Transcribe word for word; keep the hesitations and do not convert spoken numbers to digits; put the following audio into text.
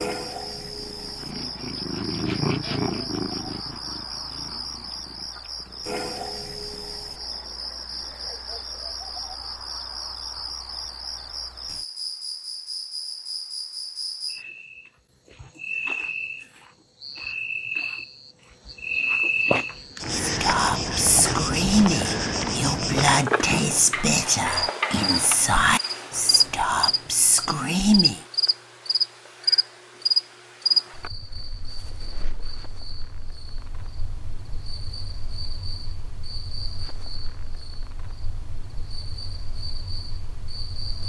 Tastes better inside. Stop screaming.